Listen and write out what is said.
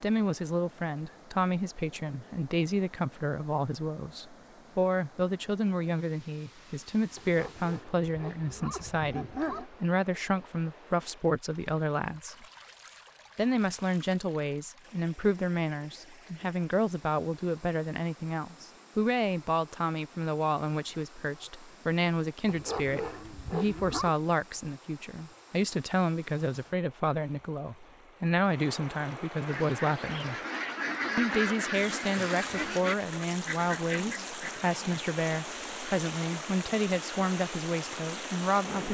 Demi was his little friend, Tommy his patron, and Daisy the comforter of all his woes. For, though the children were younger than he, his timid spirit found pleasure in their innocent society, and rather shrunk from the rough sports of the elder lads. Then they must learn gentle ways, and improve their manners, and having girls about will do it better than anything else. "Hooray!" bawled Tommy from the wall on which he was perched, for Nan was a kindred spirit, and he foresaw larks in the future. "I used to tell him because I was afraid of Father and Niccolo, and now I do sometimes because the boys laugh at me." "Didn't Daisy's hair stand erect with horror at Nan's wild ways?" asked Mr. Bear, presently, when Teddy had swarmed up his waistcoat, and Rob up